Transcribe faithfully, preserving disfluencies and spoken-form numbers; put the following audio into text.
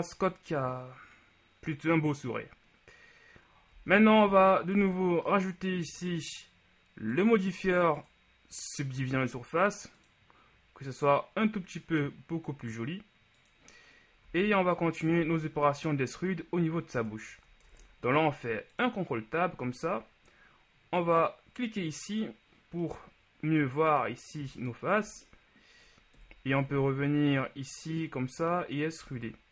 Scott qui a plutôt un beau sourire. Maintenant, on va de nouveau rajouter ici le modifieur subdivisant les surfaces, que ce soit un tout petit peu beaucoup plus joli. Et on va continuer nos opérations d'extrude au niveau de sa bouche. Donc là, on fait un contrôle tab comme ça. On va cliquer ici pour mieux voir ici nos faces. Et on peut revenir ici comme ça et extruder.